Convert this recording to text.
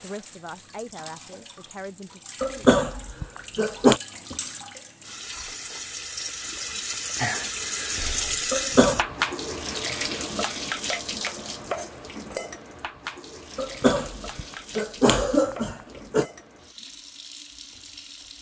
The rest of us ate our apples and carried them to school.